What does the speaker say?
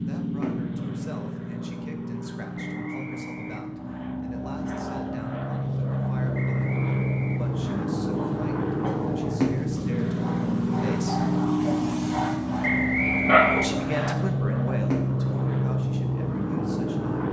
That brought her to herself, and she kicked and scratched and flung herself about, and at last sat down upon the foot of the fire within. But she was so frightened that she scarce dared look upon the face. She began to whimper and wail, and to wonder how she should ever use such knife.